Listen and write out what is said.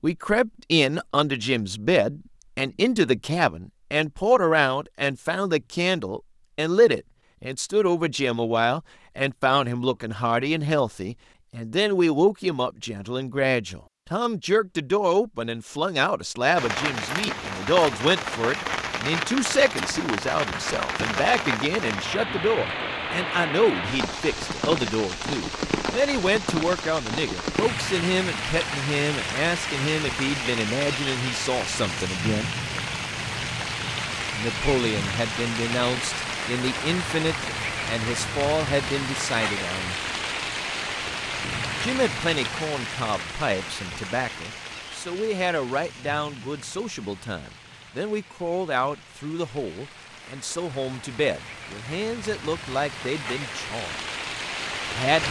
We crept in under Jim's bed and into the cabin and pawed around and found the candle and lit it and stood over Jim a while and found him looking hearty and healthy, and then we woke him up gentle and gradual. Tom jerked the door open and flung out a slab of Jim's meat, and the dogs went for it, and in 2 seconds he was out himself and back again and shut the door. And I knowed he'd fixed the other door too. Then he went to work on the nigger, coaxing him and petting him and asking him if he'd been imagining he saw something again. Napoleon had been denounced in the infinite, and his fall had been decided on. Jim had plenty corn-cob pipes and tobacco, so we had a right-down good sociable time. Then we crawled out through the hole and so home to bed, with hands that looked like they'd been chawed.